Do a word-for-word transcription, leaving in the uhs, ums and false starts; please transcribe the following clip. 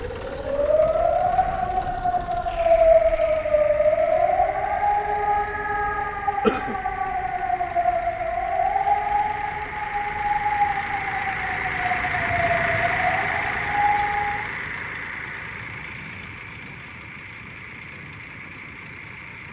(no speech)